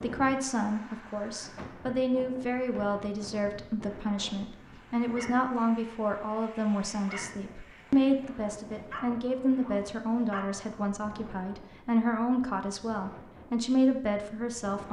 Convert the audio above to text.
They cried some, of course, but they knew very well they deserved the punishment, and it was not long before all of them were sound asleep. She made the best of it, and gave them the beds her own daughters had once occupied, and her own cot as well, and she made a bed for herself